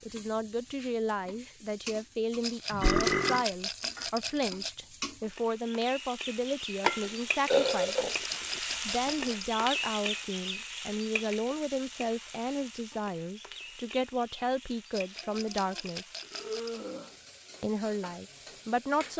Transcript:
It is not good to realize that you have failed in the hour of trial, or flinched before the mere possibility of making sacrifices. Then his dark hour came, and he was alone with himself and his desires to get what help he could from the darkness in her life. But not